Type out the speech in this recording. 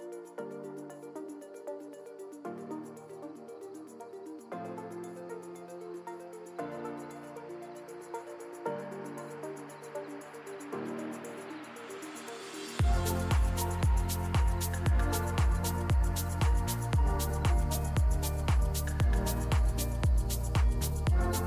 (no speech)